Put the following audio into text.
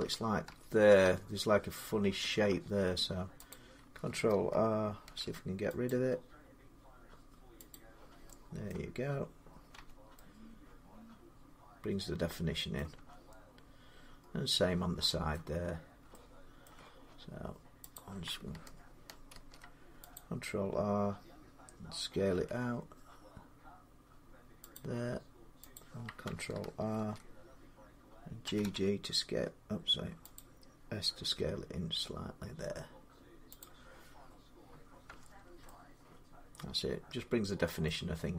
It's like there. There's like a funny shape there. So Control R. See if we can get rid of it. There you go. Brings the definition in. And same on the side there. So I'm just going to Control R and scale it out. There. And Control R and GG to scale. Oops, sorry. S to scale it in slightly there. That's it. Just brings the definition of things